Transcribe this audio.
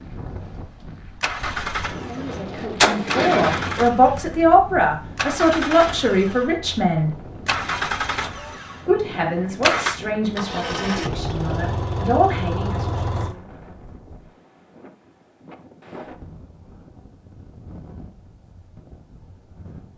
There is a coach and four, or a box at the opera, a sort of luxury for rich men. Good heavens, what strange misrepresentation, Mother, and all hanging as you should see.